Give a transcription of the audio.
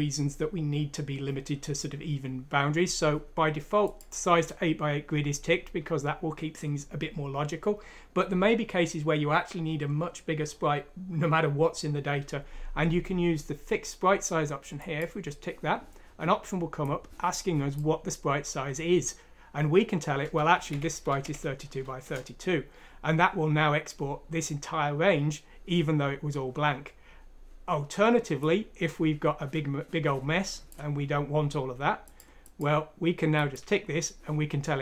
reasons that we need to be limited to sort of even boundaries. So by default, size to 8x8 grid is ticked because that will keep things a bit more logical. But there may be cases where you actually need a much bigger sprite no matter what's in the data, and you can use the fixed sprite size option here. If we just tick that, an option will come up asking us what the sprite size is, and we can tell it, well, actually this sprite is 32 by 32, and that will now export this entire range even though it was all blank. Alternatively, if we've got a big old mess and we don't want all of that, well, we can now just tick this and we can tell it